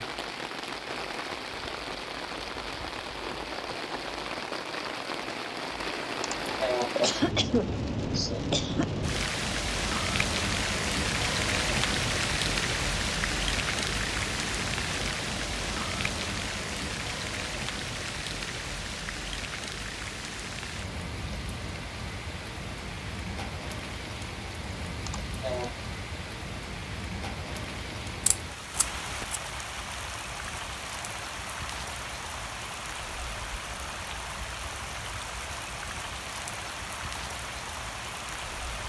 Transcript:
(no speech)